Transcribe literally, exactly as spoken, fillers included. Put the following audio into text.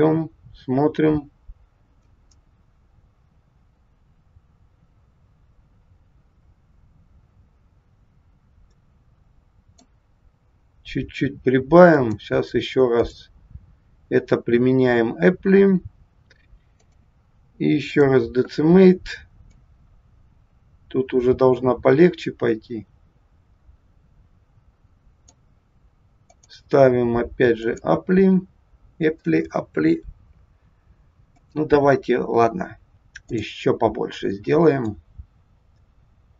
Смотрим. Чуть-чуть прибавим. Сейчас еще раз это применяем Apply. И еще раз Decimate. Тут уже должна полегче пойти. Ставим опять же Apply. Apply, Apply. Ну давайте, ладно, еще побольше сделаем.